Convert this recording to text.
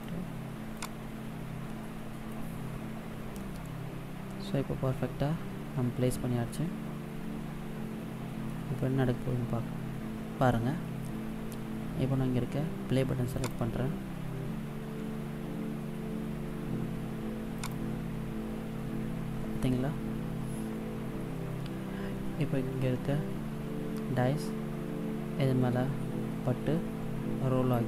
So இப்போ பர்ஃபெக்டாக நம்ம ப்ளேஸ் பண்ணியாச்சு. இப்போ என்ன நடக்க போகுதுன்னு பாருங்கள். இப்போ நான் இங்கே இருக்க ப்ளே பட்டன் செலக்ட் பண்ணுறேன். பார்த்தீங்களா? இப்போ இங்கே இருக்க டைஸ் இது மேலே பட்டு ரோல் ஆகி